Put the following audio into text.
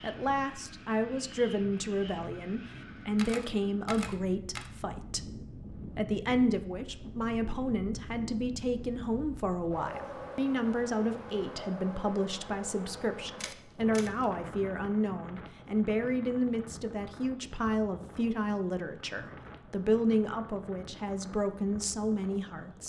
At last, I was driven to rebellion, and there came a great fight, at the end of which my opponent had to be taken home for a while. 3 numbers out of 8 had been published by subscription, and are now, I fear, unknown, and buried in the midst of that huge pile of futile literature, the building up of which has broken so many hearts.